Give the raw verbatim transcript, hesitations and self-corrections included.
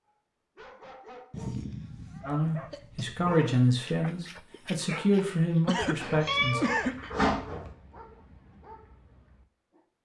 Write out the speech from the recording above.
Anna, his courage and his fairness had secured for him much respect and